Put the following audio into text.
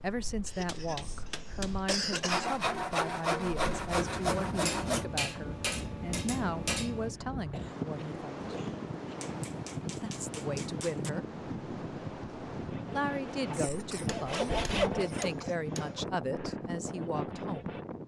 Ever since that walk, her mind had been troubled by ideas as to what he would think about her, and now he was telling her what he thought. That's the way to win her. Larry did go to the club, and did think very much of it as he walked home.